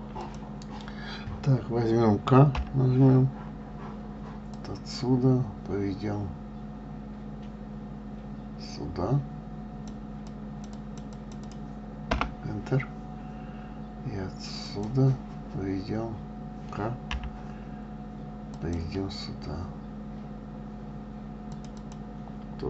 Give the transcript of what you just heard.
Так, возьмем К, нажмем. Вот отсюда поведем сюда. Enter. И отсюда поведем К. Поведем сюда.